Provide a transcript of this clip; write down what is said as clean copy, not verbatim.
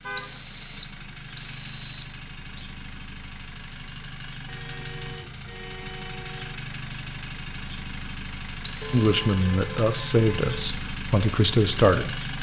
Englishmen that thus saved us, Monte Cristo started.